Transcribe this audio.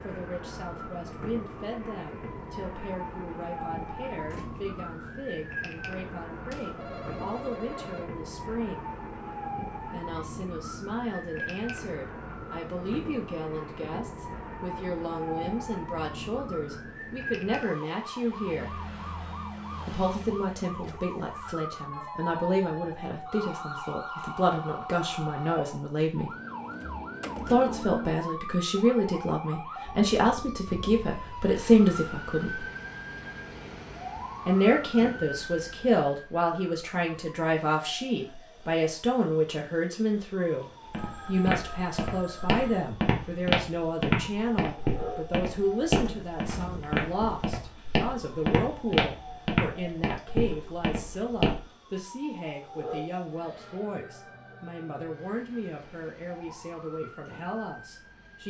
For the rich southwest wind fed them, till pear grew ripe on pear, fig on fig, and grape on grape, all the winter and the spring. And Alcinous smiled and answered, "I believe you, gallant guests. With your long limbs and broad shoulders, we could never match you here." The pulses in my temples beat like sledge-hammers, and I believe I would have had a fit of some sort if the blood had not gushed from my nose and relieved me. Florence felt badly, because she really did love me, and she asked me to forgive her, but it seemed as if I couldn't. And Nearcanthus was killed while he was trying to drive off sheep by a stone which a herdsman threw. You must pass close by them, for there is no other channel, but those who listen to that song are lost, because of the whirlpool, for in that cave lies Scylla, the sea hag with the young whelp's voice. My mother warned me of her ere we sailed away from Hellas. She